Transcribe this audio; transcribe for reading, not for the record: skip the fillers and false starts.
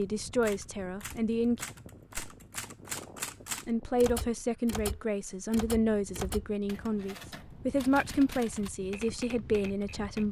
He destroys Terra and played off her second-rate graces under the noses of the grinning convicts, with as much complacency as if she had been in a Chatham